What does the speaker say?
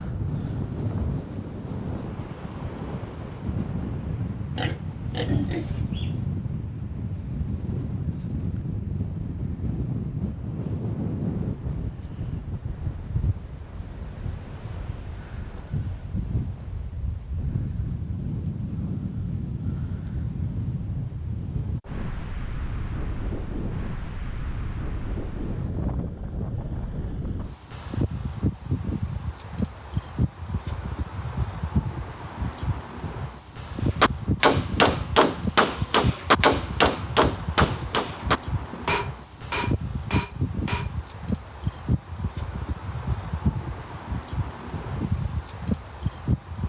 (no speech)